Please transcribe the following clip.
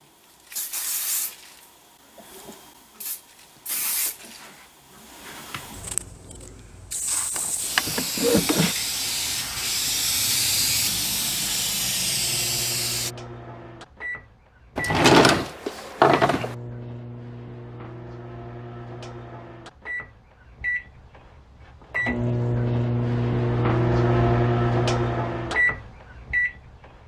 (no speech)